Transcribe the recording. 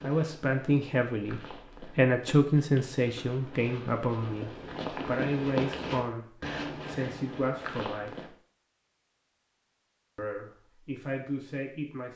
I was panting heavily, and a choking sensation came upon me, but I raced on, since it was for life. If I do say it myself,